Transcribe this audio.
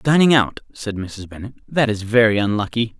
"Dining out," said Mrs. Bennet. "That is very unlucky.